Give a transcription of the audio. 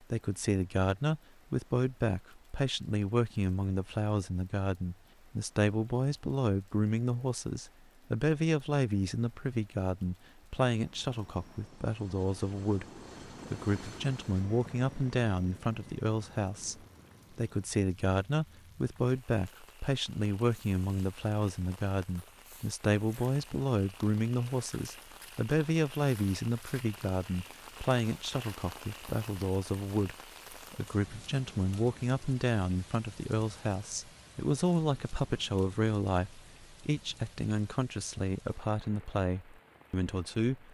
They could see the gardener, with bowed back, patiently working among the flowers in the garden, the stable boys below grooming the horses, a bevy of ladies in the privy garden playing at shuttlecock with battledores of wood, a group of gentlemen walking up and down in front of the Earl's house. They could see the gardener, with bowed back, patiently working among the flowers in the garden, the stable boys below grooming the horses, a bevy of ladies in the privy garden playing at shuttlecock with battledores of wood, a group of gentlemen walking up and down in front of the Earl's house. It was all like a puppet show of real life, each acting unconsciously a part in the play. A moment or two,